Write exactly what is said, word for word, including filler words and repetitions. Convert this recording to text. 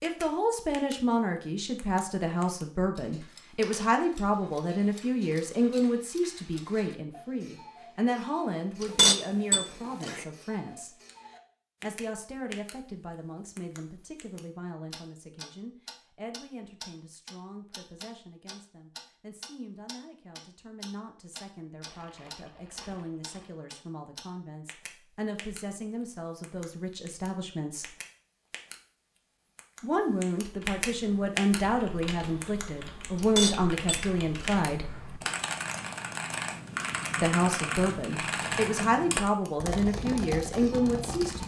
If the whole Spanish monarchy should pass to the House of Bourbon, it was highly probable that in a few years England would cease to be great and free, and that Holland would be a mere province of France. As the austerity affected by the monks made them particularly violent on this occasion, Edwy entertained a strong prepossession against them, and seemed on that account determined not to second their project of expelling the seculars from all the convents, and of possessing themselves of those rich establishments. One wound the partition would undoubtedly have inflicted, a wound on the Castilian pride, the House of Bourbon. It was highly probable that in a few years England would cease to